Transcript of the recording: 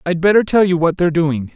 I'd better tell you what they're doing.